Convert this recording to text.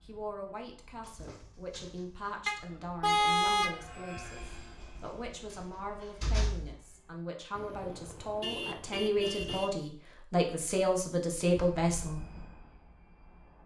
He wore a white cassock, which had been patched and darned in numberless places, but which was a marvel of cleanliness, and which hung about his tall, attenuated body like the sails of a disabled vessel.